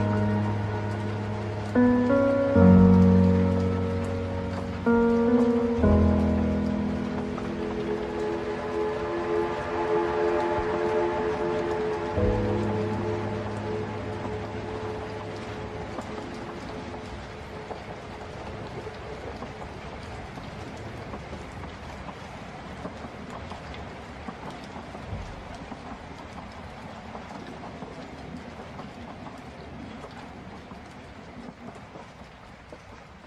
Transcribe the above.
(no speech)